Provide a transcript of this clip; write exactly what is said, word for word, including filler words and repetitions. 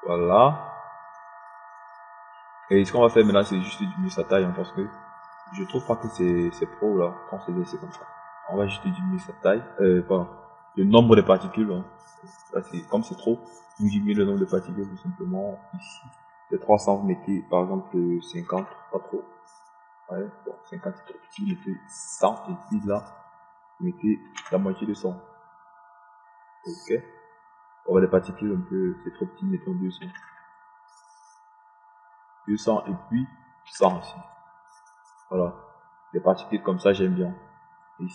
Voilà. Et ce qu'on va faire maintenant, c'est juste diminuer sa taille, hein, parce que je trouve pas que c'est pro là, quand c'est laissé comme ça. On va juste diminuer sa taille, euh, pardon, le nombre de particules. Hein. Là, comme c'est trop, vous diminuez le nombre de particules tout simplement ici. De trois cents, vous mettez par exemple cinquante, pas trop. Ouais, bon, cinquante c'est trop petit, vous mettez cent, et puis là, vous mettez la moitié de cent. Ok. On va des particules un peu, c'est trop petit, mettons deux cents. deux cents et puis cent aussi. Voilà. Des particules comme ça, j'aime bien.